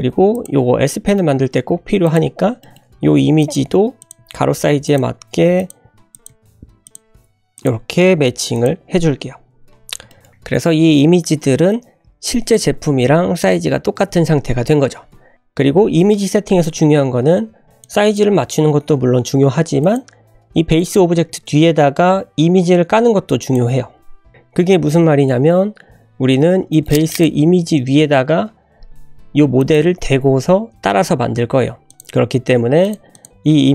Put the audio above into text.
그리고 요거 S펜을 만들 때 꼭 필요하니까 요 이미지도 가로 사이즈에 맞게 이렇게 매칭을 해줄게요. 그래서 이 이미지들은 실제 제품이랑 사이즈가 똑같은 상태가 된 거죠. 그리고 이미지 세팅에서 중요한 거는 사이즈를 맞추는 것도 물론 중요하지만 이 베이스 오브젝트 뒤에다가 이미지를 까는 것도 중요해요. 그게 무슨 말이냐면 우리는 이 베이스 이미지 위에다가 이 모델을 대고서 따라서 만들 거예요. 그렇기 때문에 이